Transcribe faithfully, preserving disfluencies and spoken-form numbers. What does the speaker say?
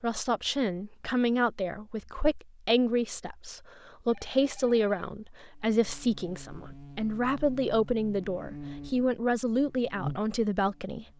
Rostopchín, coming out there with quick, angry steps, looked hastily around, as if seeking someone, and rapidly opening the door, he went resolutely out onto the balcony.